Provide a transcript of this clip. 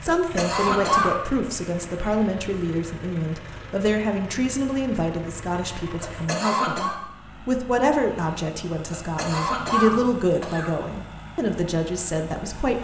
Some think that he went to get proofs against the parliamentary leaders in England of their having treasonably invited the Scottish people to come and help them. With whatever object he went to Scotland, he did little good by going. One of the judges said that was quite